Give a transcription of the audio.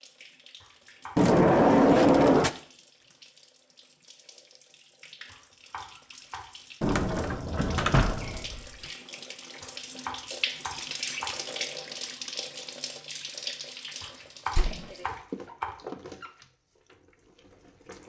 (no speech)